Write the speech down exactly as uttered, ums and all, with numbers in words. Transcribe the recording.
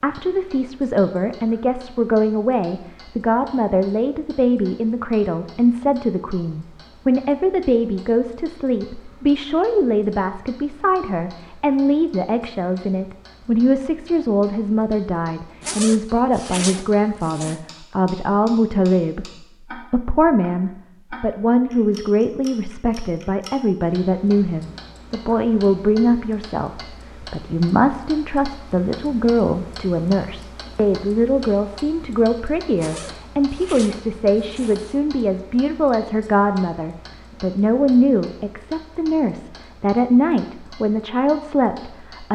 After the feast was over and the guests were going away, the godmother laid the baby in the cradle and said to the queen, "Whenever the baby goes to sleep, be sure you lay the basket beside her and leave the eggshells in it." When he was six years old, his mother died, and he was brought up by his grandfather, Abd al-Muttalib, a poor man, but one who was greatly respected by everybody that knew him. "The boy you will bring up yourself, but you must entrust the little girl to a nurse." The little girl seemed to grow prettier, and people used to say she would soon be as beautiful as her godmother. But no one knew, except the nurse, that at night, when the child slept,